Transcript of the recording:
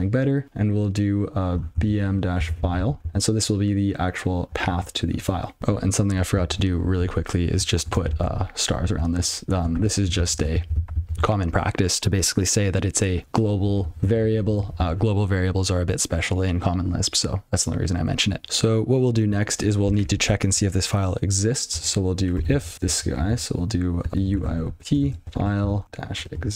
better, and we'll do bm-file. And so this will be the actual path to the file. Oh, and something I forgot to do really quickly is just put stars around this. This is just a common practice to basically say that it's a global variable. Global variables are a bit special in Common Lisp, so that's the only reason I mention it. So what we'll do next is we'll need to check and see if this file exists. So we'll do if this guy, so we'll do uiop file -exist.